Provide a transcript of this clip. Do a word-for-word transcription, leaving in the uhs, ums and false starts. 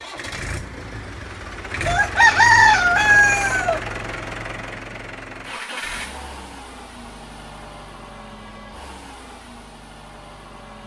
(no speech)